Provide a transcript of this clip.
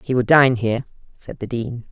"He will dine here," said the Dean.